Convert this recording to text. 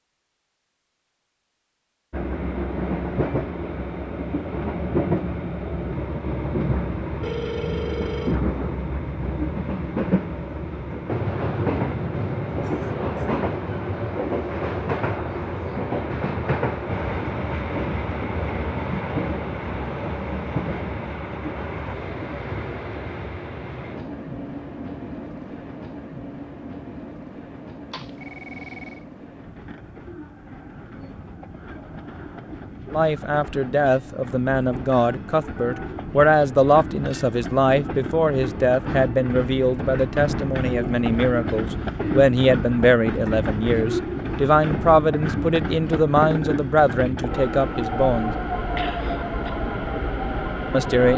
Life after death of the man of God, Cuthbert, whereas the loftiness of his life before his death had been revealed by the testimony of many miracles, when he had been buried 11 years, divine providence put it into the minds of the brethren to take up his bones. Monastery